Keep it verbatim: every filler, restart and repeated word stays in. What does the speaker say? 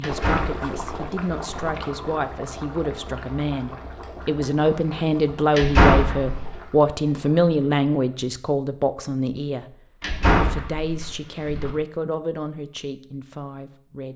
his drunkenness, he did not strike his wife as he would have struck a man. It was an open-handed blow he gave her, what in familiar language is called a box on the ear. For days she carried the record of it on her cheek in five red